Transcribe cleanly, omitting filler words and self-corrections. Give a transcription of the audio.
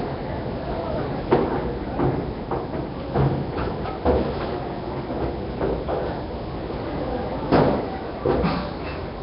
(no speech)